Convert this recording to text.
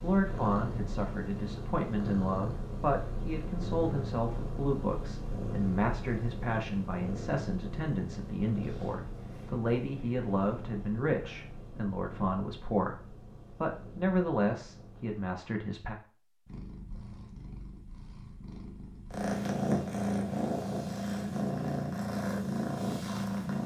Lord Fawn had suffered a disappointment in love, but he had consoled himself with blue books, and mastered his passion by incessant attendance at the India Board. The lady he had loved had been rich, and Lord Fawn was poor, but nevertheless he had mastered his passion.